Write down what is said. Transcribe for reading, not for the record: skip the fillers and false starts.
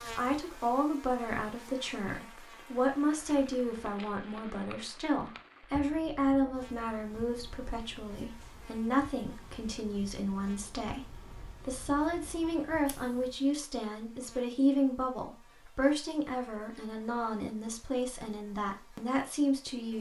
I took all the butter out of the churn. What must I do if I want more butter still? Every atom of matter moves perpetually, and nothing continues in one stay. The solid-seeming earth on which you stand is but a heaving bubble, bursting ever and anon in this place and in that. And that seems to you